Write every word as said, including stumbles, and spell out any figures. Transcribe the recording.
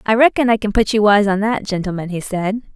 "I reckon I can put you wise on that, gentlemen," he said.